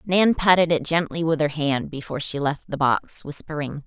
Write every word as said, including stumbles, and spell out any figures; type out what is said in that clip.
Nan patted it gently with her hand before she left the box, whispering,